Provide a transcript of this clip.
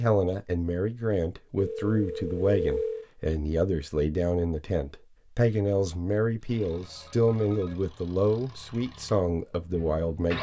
Helena and Mary Grant withdrew to the wagon, and the others lay down in the tent. Paganel's merry peals still mingled with the low, sweet song of the wild mayquees.